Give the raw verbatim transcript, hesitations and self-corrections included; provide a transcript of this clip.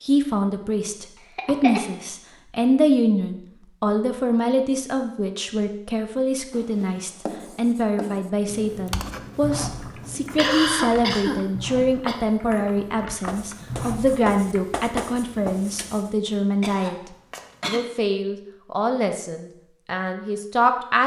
He found a priest, witnesses, and the union, all the formalities of which were carefully scrutinized and verified by Satan, was secretly celebrated during a temporary absence of the Grand Duke at a conference of the German Diet. He failed all lesson, and he stopped